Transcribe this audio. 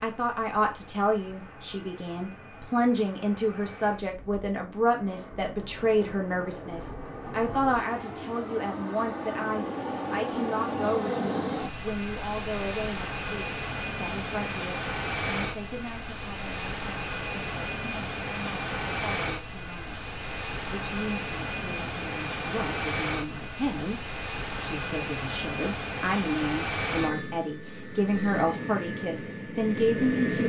"I thought I ought to tell you," she began, plunging into her subject with an abruptness that betrayed her nervousness. "I thought I ought to tell you at once that I cannot go with you when you all go away next week." "That is right, dear. Can you say good night to Papa and Miss Nancy and let them know that I want them to follow you to London?" "Which means my poor hands rub with you on my hands," she said with a shudder. "I'm the man," remarked Eddie, giving her a hearty kiss. Then gazing into